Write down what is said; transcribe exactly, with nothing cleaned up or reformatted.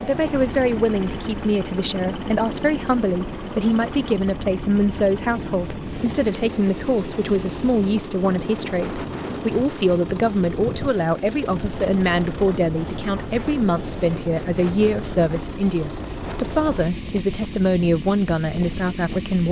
The beggar was very willing to keep near to the sheriff, and asked very humbly that he might be given a place in Monceux's household, instead of taking this horse, which was of small use to one of his trade. We all feel that the government ought to allow every officer and man before Delhi to count every month spent here as a year of service in India. The father is the testimony of one gunner in the South African War.